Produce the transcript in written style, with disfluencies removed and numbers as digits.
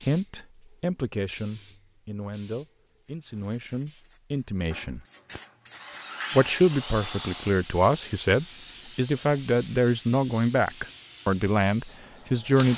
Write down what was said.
Hint, implication, innuendo, insinuation, intimation. What should be perfectly clear to us, he said, is the fact that there is no going back. For the land, his journey